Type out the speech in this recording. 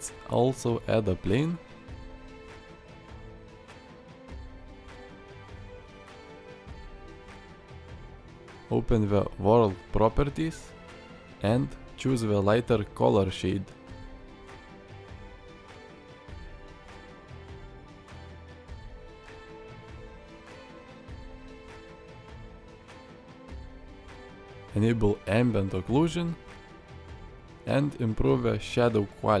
Let's also add a plane. Open the world properties and choose the lighter color shade. Enable ambient occlusion and improve the shadow quality.